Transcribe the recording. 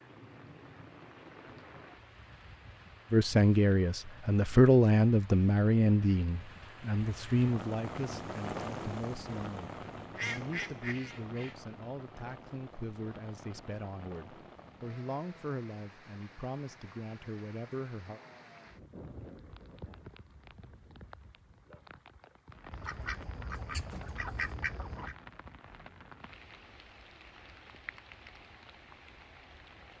Sangarius, and the fertile land of the Mariandyne, and the stream of Lycus and the Mulcione. And beneath the breeze the ropes and all the tackling quivered as they sped onward. For he longed for her love, and he promised to grant her whatever her heart.